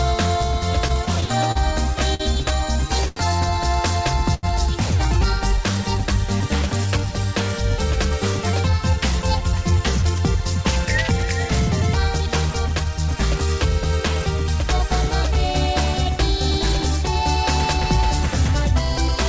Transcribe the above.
(no speech)